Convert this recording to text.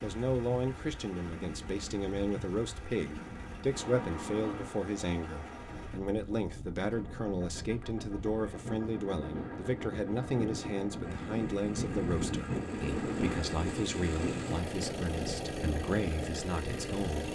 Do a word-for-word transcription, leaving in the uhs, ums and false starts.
There's no law in Christendom against basting a man with a roast pig. Dick's weapon failed before his anger, and when at length the battered colonel escaped into the door of a friendly dwelling, the victor had nothing in his hands but the hind legs of the roaster. Because life is real, life is earnest, and the grave is not its goal.